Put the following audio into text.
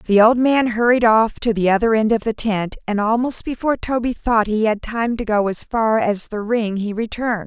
The old man hurried off to the other end of the tent, and almost before Toby thought he had time to go as far as the ring, he returned.